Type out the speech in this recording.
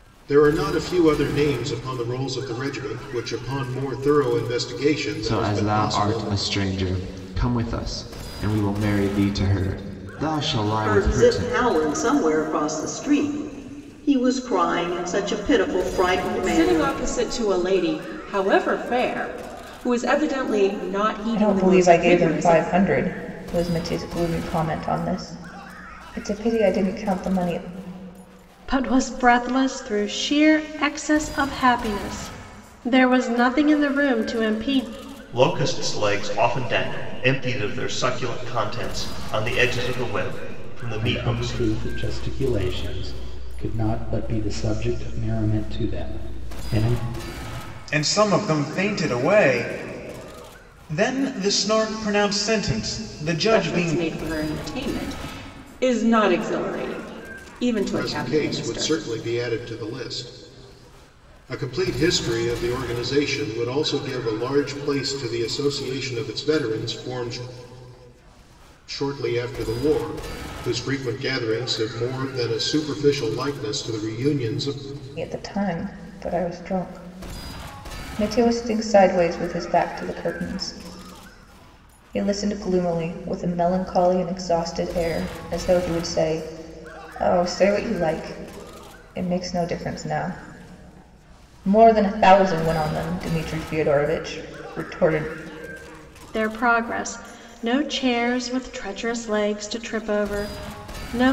There are not a few other names upon the rolls of the regiment, which upon more thorough investigation... So as thou art a stranger, come with us, and we will marry thee to her. Thou shalt lie with her. Heard Zip howling somewhere across the street. He was crying in such a pitiful, frightened manner. Sitting opposite to a lady, however fair, who is evidently not eating. I don't believe I gave them 500, was Matisse' gloomy comment on this. It's a pity I didn't count the money. But was breathless through sheer excess of happiness. There was nothing in the room to impede. Locusts' legs often dangle, emptied of their succulent contents, on the edges of the web, from the meat hooks. The uncouth gesticulations could not but be the subject of merriment to them. And some of them fainted away. Then the Snark pronounced sentence, the judge being made for her entertainment, is not exhilarating, even to a cabinet minister. Would certainly be added to the list. A complete history of the organization would also give a large place to the association of its veterans formed shortly after the war, whose frequent gatherings have more than a superficial likeness to the reunions of... At the time, but I was drunk. Mathieu was sitting sideways with his back to the curtains. He listened gloomily, with a melancholy and exhausted air, as though he would say, "Oh, say what you like. It makes no difference now." "More than 1,000 went on them," Dmitri Fyodorovich retorted. Their progress. No chairs with treacherous legs to trip over. No